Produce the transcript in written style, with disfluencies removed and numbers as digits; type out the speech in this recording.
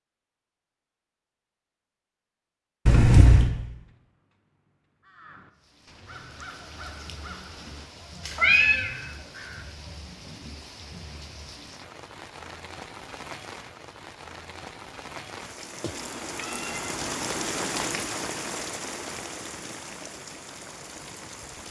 (no speech)